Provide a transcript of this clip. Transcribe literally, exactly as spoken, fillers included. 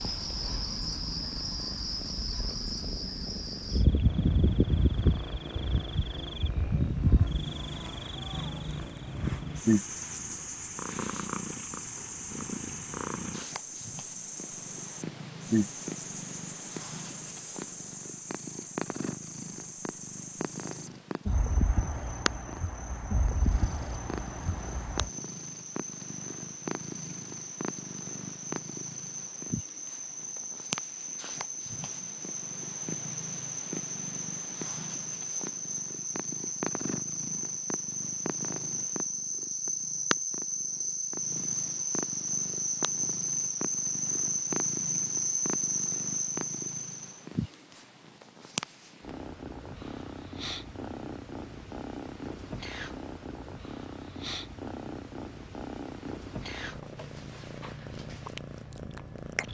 Mm. Mm.